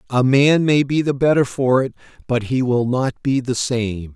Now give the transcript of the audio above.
A man may be the better for it, but he will not be the same.